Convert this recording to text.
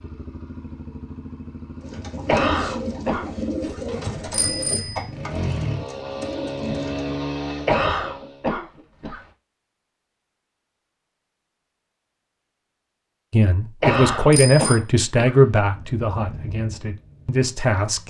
Again, it was quite an effort to stagger back to the hut against it. This task